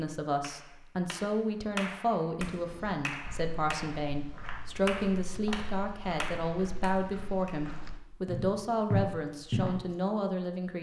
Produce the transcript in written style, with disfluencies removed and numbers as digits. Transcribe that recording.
of us, and so we turn a foe into a friend, said Parson Bain, stroking the sleek dark head that always bowed before him, with a docile reverence shown to no other living creature.